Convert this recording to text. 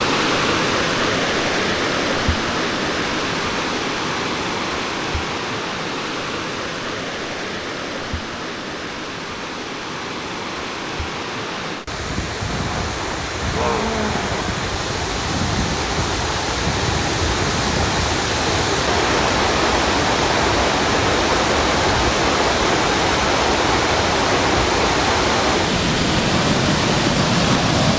(no speech)